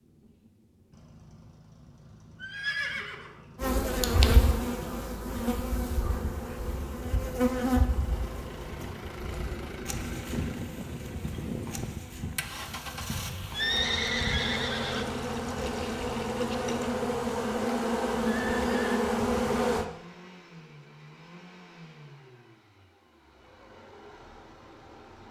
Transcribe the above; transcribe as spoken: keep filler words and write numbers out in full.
(no speech)